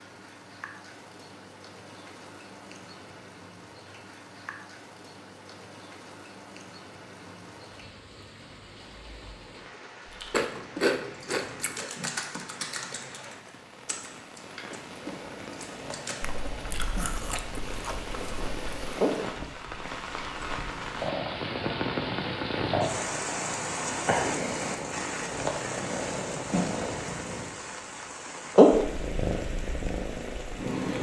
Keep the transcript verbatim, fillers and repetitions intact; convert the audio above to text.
(no speech)